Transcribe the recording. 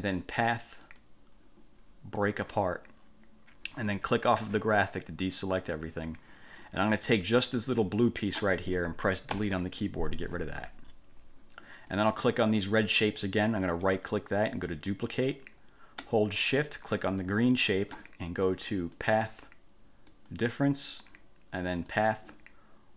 then path break apart, and then click off of the graphic to deselect everything. And I'm going to take just this little blue piece right here and press delete on the keyboard to get rid of that. And then I'll click on these red shapes again. I'm going to right click that and go to duplicate, hold shift, click on the green shape and go to path difference, and then path